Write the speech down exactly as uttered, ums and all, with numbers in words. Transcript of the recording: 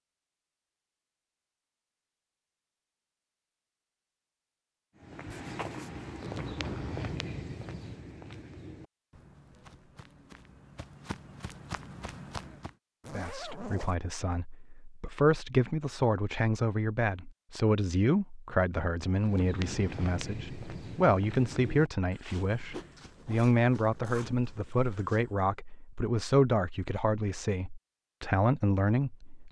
Best, replied his son. But first give me the sword which hangs over your bed. So it is you? Cried the herdsman when he had received the message. Well, you can sleep here tonight if you wish. The young man brought the herdsman to the foot of the great rock, but it was so dark you could hardly see. Talent and learning?